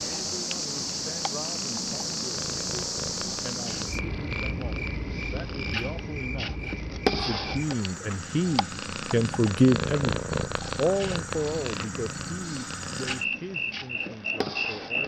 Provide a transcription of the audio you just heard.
And he can forgive everything, all and for all, because he gave his innocent blood for all.